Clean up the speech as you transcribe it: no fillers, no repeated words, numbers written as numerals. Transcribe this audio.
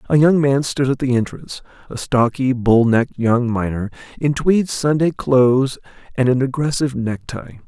A young man stood at the entrance, a stocky, bull-necked young miner in tweed Sunday clothes and an aggressive necktie.